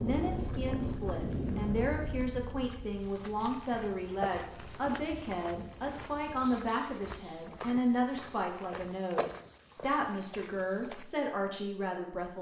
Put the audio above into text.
Then its skin splits, and there appears a quaint thing with long feathery legs, a big head, a spike on the back of its head, and another spike like a nose. That, Mr. Gurr, said Archie rather breathlessly.